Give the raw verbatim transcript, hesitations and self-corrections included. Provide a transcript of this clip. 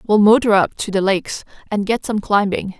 We'll motor up to the lakes and get some climbing.